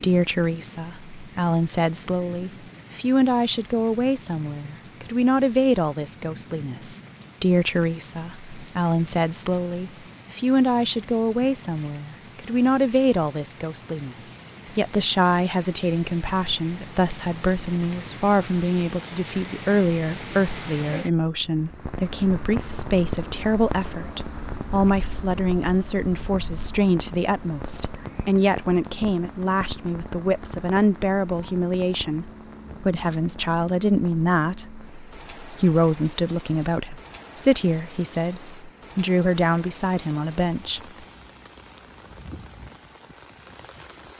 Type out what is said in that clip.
"Dear Teresa," Alan said slowly, "if you and I should go away somewhere, could we not evade all this ghostliness?" "Dear Teresa," Alan said slowly, "if you and I should go away somewhere, could we not evade all this ghostliness?" Yet the shy, hesitating compassion that thus had birth in me was far from being able to defeat the earlier, earthlier emotion. There came a brief space of terrible effort. All my fluttering, uncertain forces strained to the utmost, and yet when it came, it lashed me with the whips of an unbearable humiliation. Good heavens, child, I didn't mean that. He rose and stood looking about him. "Sit here," he said, and drew her down beside him on a bench.